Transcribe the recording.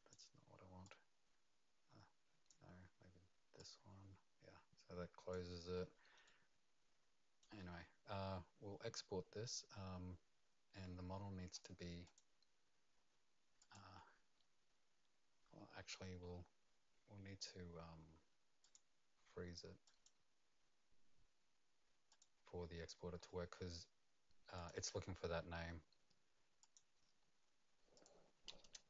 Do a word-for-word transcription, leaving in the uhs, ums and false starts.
That's not what I want. Uh, no, maybe this one. Yeah, so that closes it. Anyway, uh, we'll export this, um, and the model needs to be, uh, well, actually we'll, we'll need to um, freeze it for the exporter to work, because uh, it's looking for that name.